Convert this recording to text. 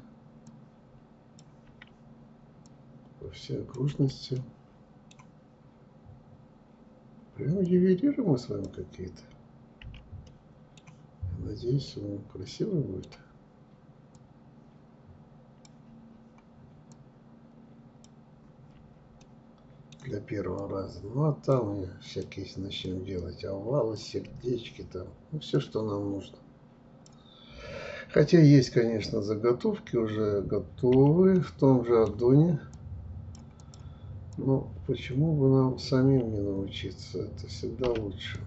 по всей окружности. Прям ювелиры мы с вами какие-то. Надеюсь, он красивый будет. Для первого раза. Ну а там всякие начнем делать овалы, сердечки там. Ну, все, что нам нужно. Хотя есть, конечно, заготовки уже готовые в том же аддоне. Но почему бы нам самим не научиться? Это всегда лучше.